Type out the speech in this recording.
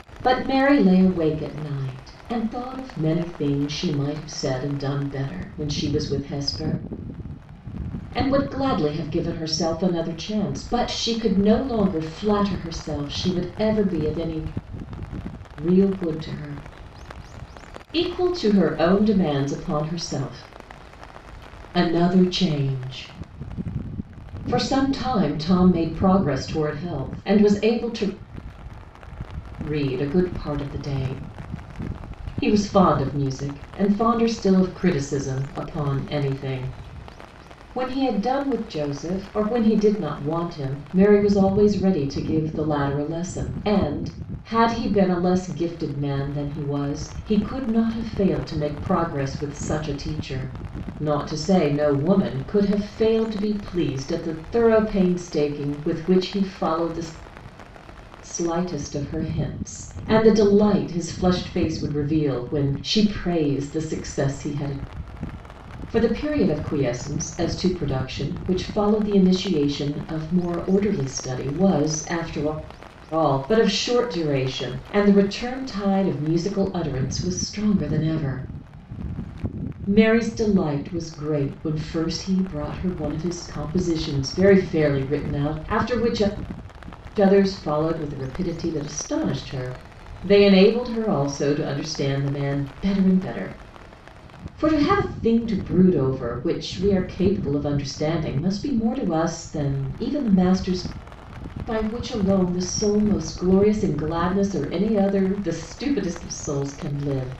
But Mary lay awake at night and thought of many things she might have said and done better when she was with Hesper, and would gladly have given herself another chance, but she could no longer flatter herself she would ever be of any real good to her. Equal to her own demands upon herself. Another change. For some time, Tom made progress toward health and was able to read a good part of the day. He was fond of music, and fonder still of criticism upon anything. When he had done with Joseph, or when he did not want him, Mary was always ready to give the latter a lesson, and, had he been a less gifted man than he was, he could not have failed to make progress with such a teacher. Not to say no woman could have failed to be pleased at the thorough painstaking with which he followed the slightest of her hints, and the delight his flushed face would reveal when she praised the success he had. For the period of quiescence as to production, which followed the initiation of more orderly study, was, after all, but of short duration, and the return tide of musical utterance was stronger than ever. Mary's delight was great when first he brought her one of his compositions very fairly written out, after which others followed with a rapidity that astonished her. They enabled her also to understand the man better and better. For to have a thing to brood over which we are capable of understanding must be more to us than even the masters by which alone the soul most glorious in gladness or any other, the stupidest of souls, can live.